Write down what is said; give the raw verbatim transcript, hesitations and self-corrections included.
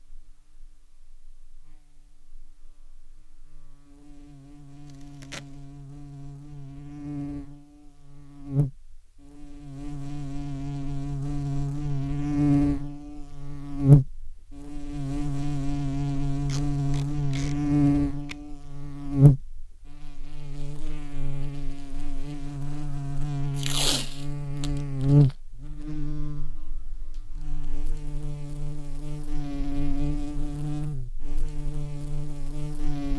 (no speech)